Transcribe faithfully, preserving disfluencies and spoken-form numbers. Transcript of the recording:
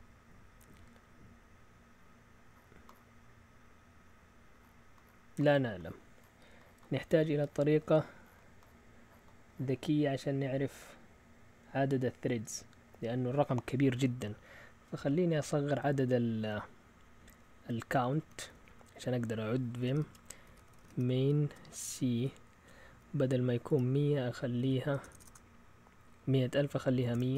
لا نعلم. نحتاج إلى طريقة ذكية عشان نعرف عدد الثريدز، لأنه الرقم كبير جدا. فخليني أصغر عدد ال الكاونت عشان أقدر أعد فيم main c. بدل ما يكون مية أخليها مية ألف، أخليها مية.